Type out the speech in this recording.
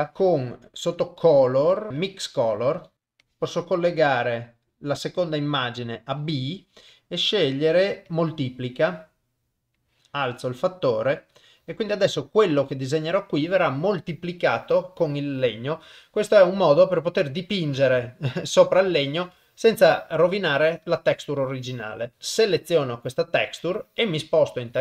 con sotto color, mix color, posso collegare la seconda immagine a B e scegliere moltiplica, alzo il fattore e quindi adesso quello che disegnerò qui verrà moltiplicato con il legno. Questo è un modo per poter dipingere sopra il legno senza rovinare la texture originale. Seleziono questa texture e mi sposto in